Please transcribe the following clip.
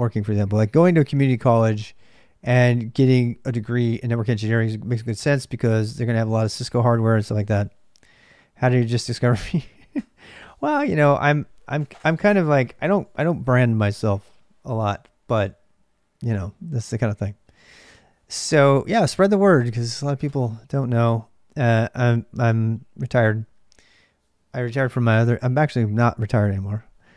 networking, for example, like going to a community college and getting a degree in network engineering makes good sense because they're going to have a lot of Cisco hardware and stuff like that. How did you just discover me? Well, you know, I'm kind of like, I don't brand myself a lot, but you know, that's the kind of thing. So yeah, spread the word because a lot of people don't know. I'm retired. I retired from my other, I'm actually not retired anymore.